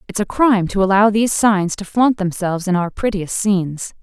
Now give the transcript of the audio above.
It's a crime to allow these signs to flaunt themselves in our prettiest scenes.